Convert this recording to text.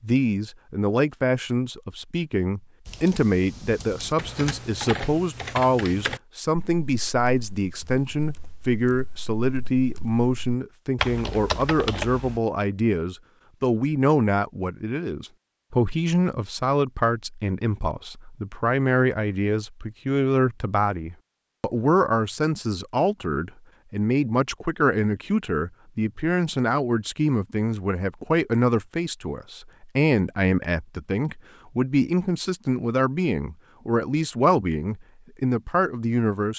These, in the like fashions of speaking, intimate that the substance is supposed always something besides the extension, figure, solidity, motion, thinking, or other observable ideas, though we know not what it is. Cohesion of solid parts and impulse, the primary ideas peculiar to body. But were our senses altered, and made much quicker and acuter, the appearance and outward scheme of things would have quite another face to us, and, I am apt to think, would be inconsistent with our being, or at least well-being, in the part of the universe